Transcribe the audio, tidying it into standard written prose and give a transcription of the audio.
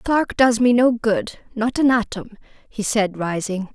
"Thark does me no good, not an atom," he said, rising.